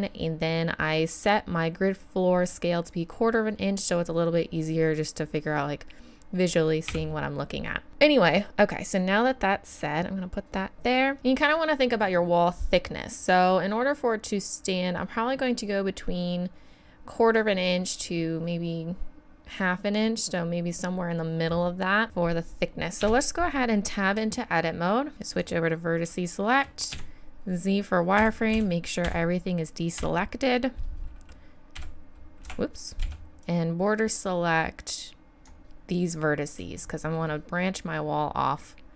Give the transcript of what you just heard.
and then I set my grid floor scale to be 1/4 inch, so it's a little bit easier just to figure out like visually seeing what I'm looking at. Anyway, okay, so now that that's set, I'm gonna put that there. You kind of want to think about your wall thickness. So in order for it to stand, I'm probably going to go between 1/4 inch to maybe 1/2 inch, so maybe somewhere in the middle of that for the thickness. So let's go ahead and tab into edit mode, switch over to vertices select, Z for wireframe, make sure everything is deselected. Whoops. And border select these vertices because I want to branch my wall off